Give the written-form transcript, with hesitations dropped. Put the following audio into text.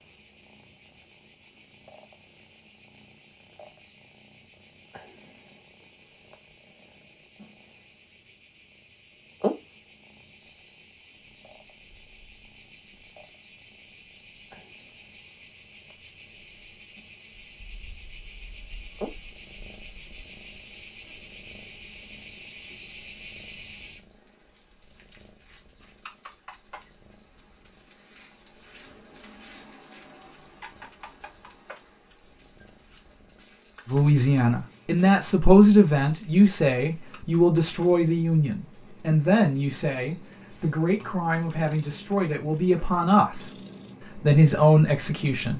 Louisiana. In that supposed event, you say you will destroy the Union. And then you say the great crime of having destroyed it will be upon us. Then his own execution.